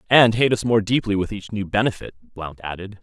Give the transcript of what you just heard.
And hate us more deeply with each new benefit, Blount added.